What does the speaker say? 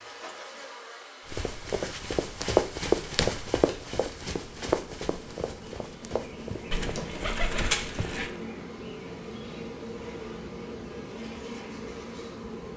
(no speech)